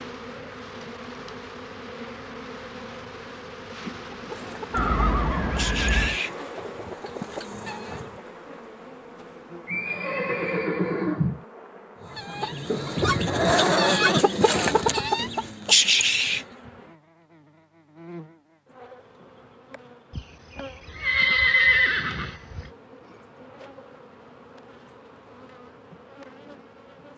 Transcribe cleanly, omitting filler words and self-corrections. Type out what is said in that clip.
(no speech)